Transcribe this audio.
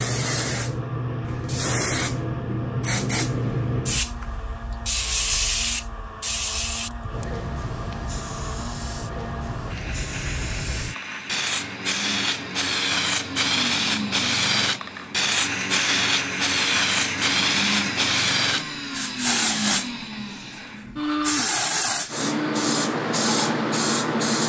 (no speech)